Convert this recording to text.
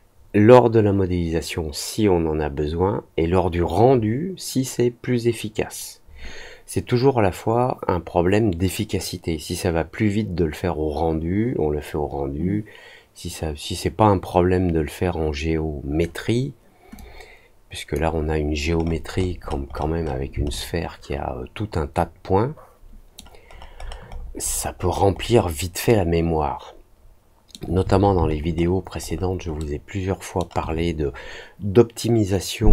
lors de la modélisation si on en a besoin, et lors du rendu si c'est plus efficace. C'est toujours à la fois un problème d'efficacité. Si ça va plus vite de le faire au rendu, on le fait au rendu. Si c'est pas un problème de le faire en géométrie, puisque là on a une géométrie quand même avec une sphère qui a tout un tas de points, ça peut remplir vite fait la mémoire. Notamment dans les vidéos précédentes, je vous ai plusieurs fois parlé d'optimisation